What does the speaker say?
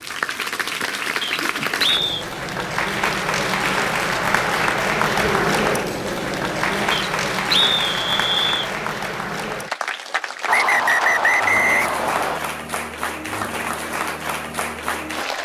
(no speech)